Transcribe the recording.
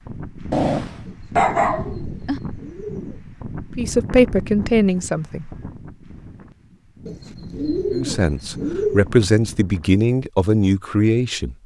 Piece of paper containing something. 2 cents represents the beginning of a new creation.